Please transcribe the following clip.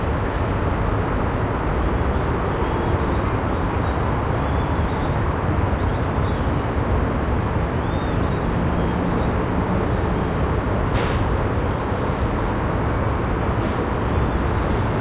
(no speech)